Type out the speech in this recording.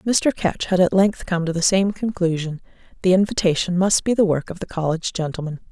Mr. Ketch had at length come to the same conclusion. The invitation must be the work of the college gentleman.